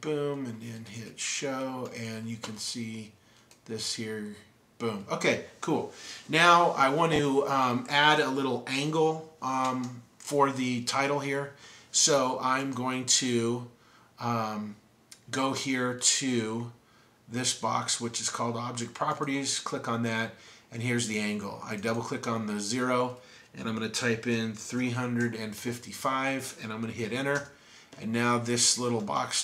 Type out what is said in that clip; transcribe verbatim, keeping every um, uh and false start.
boom, and then hit show, and you can see this here. Boom. Okay, cool. Now I want to um, add a little angle um, for the title here. So I'm going to um, go here to this box, which is called Object Properties. Click on that, and here's the angle. I double click on the zero, and I'm going to type in three hundred fifty-five, and I'm going to hit enter. And now this little box